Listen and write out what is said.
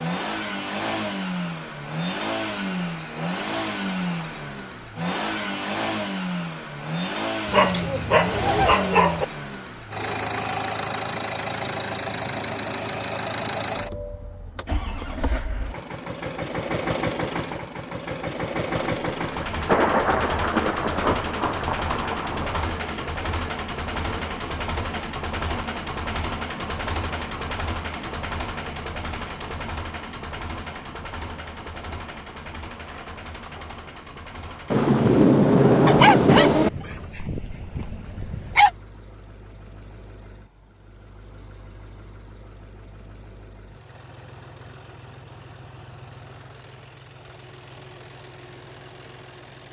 (no speech)